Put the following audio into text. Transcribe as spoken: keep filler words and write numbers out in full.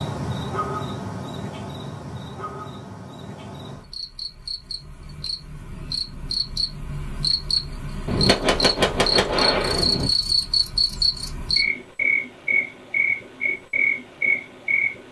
(no speech)